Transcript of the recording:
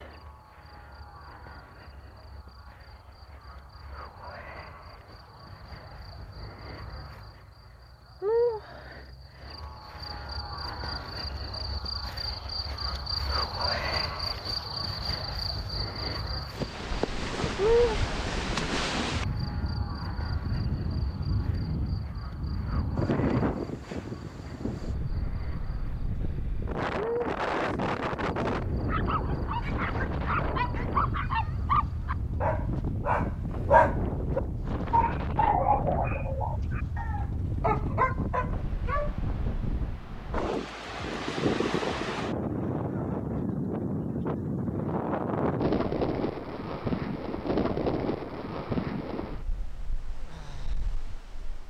(no speech)